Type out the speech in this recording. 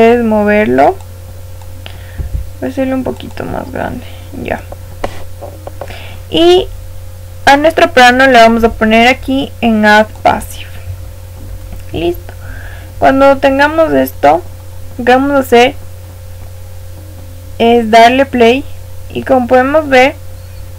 es moverlo. Voy a hacerlo un poquito más grande. Ya. Y a nuestro plano le vamos a poner aquí en Add Passive. Listo. Cuando tengamos esto, lo que vamos a hacer es darle play. Y como podemos ver,